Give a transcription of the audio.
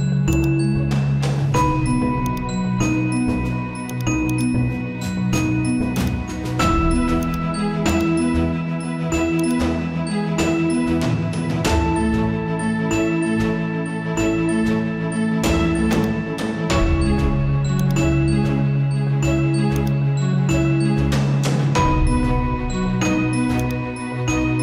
(no speech)